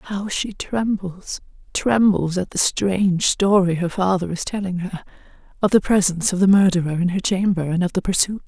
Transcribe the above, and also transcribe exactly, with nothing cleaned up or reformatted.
How she trembles, trembles at the strange story her father is telling her, of the presence of the murderer in her chamber and of the pursuit